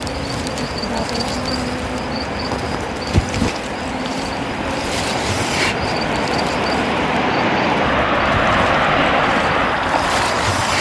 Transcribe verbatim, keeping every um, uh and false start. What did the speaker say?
(no speech)